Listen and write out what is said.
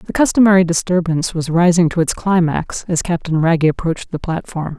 The customary disturbance was rising to its climax as Captain Wragge approached the platform.